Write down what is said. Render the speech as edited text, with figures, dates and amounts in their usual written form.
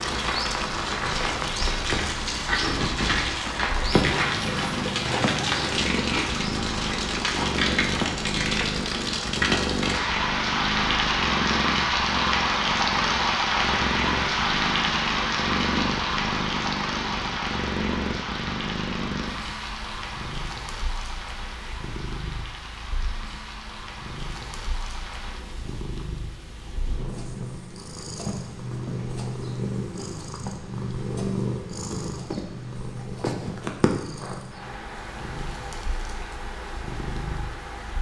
(no speech)